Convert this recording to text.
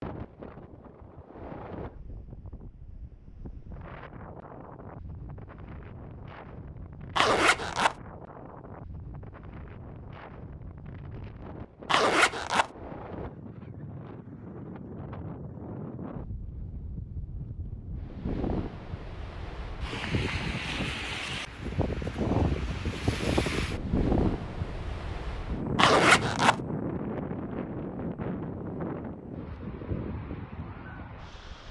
(no speech)